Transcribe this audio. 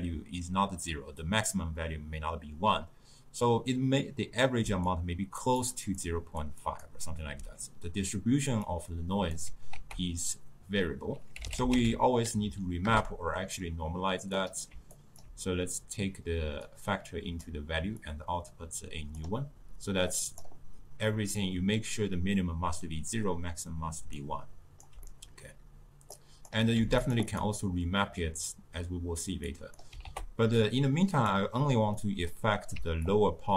is not 0. The maximum value may not be 1. So the average amount may be close to 0.5 or something like that. So the distribution of the noise is variable. So we always need to remap or actually normalize that. So let's take the factor into the value and output a new one. So that's everything. You make sure the minimum must be 0, maximum must be 1. Okay. And you definitely can also remap it, as we will see later. But in the meantime, I only want to affect the lower part